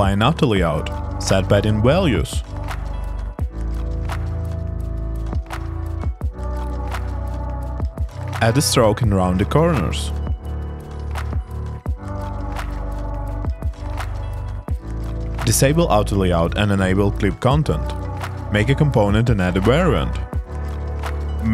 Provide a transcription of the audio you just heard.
By an auto layout set by in values. Add a stroke and round the corners. Disable auto layout and enable clip content. Make a component and add a variant.